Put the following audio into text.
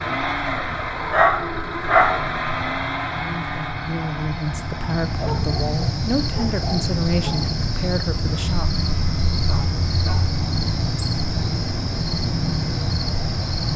Wall against the parapet of the wall. No tender consideration had prepared her for the shock.